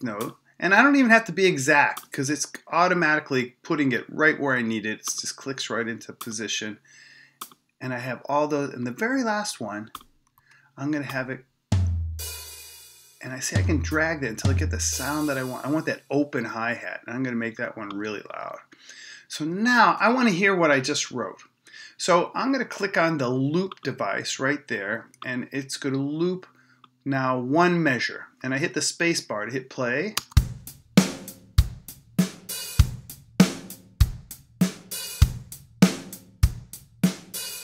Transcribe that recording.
note. And I don't even have to be exact because it's automatically putting it right where I need it. It just clicks right into position. And I have all those. And the very last one, I'm going to have it. And I see I can drag that until I get the sound that I want. I want that open hi-hat. And I'm going to make that one really loud. So now I want to hear what I just wrote. So I'm going to click on the loop device right there, and it's going to loop now one measure. And I hit the space bar to hit play.